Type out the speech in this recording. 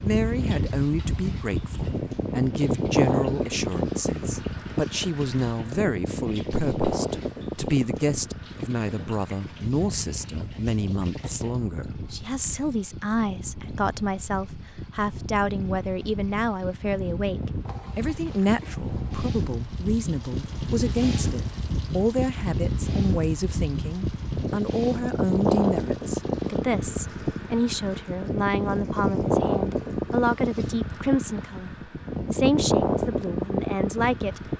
Mary had only to be grateful and give general assurances, but she was now very fully purposed to be the guest of neither brother nor sister many months longer. "She has Sylvie's eyes," I thought to myself, half doubting whether even now I were fairly awake. Everything natural, probable, reasonable was against it. All their habits and ways of thinking, and all her own demerits. "Look at this," and he showed her, lying on the palm of his hand, a locket of a deep crimson colour, the same shape as the blue one, and, like it,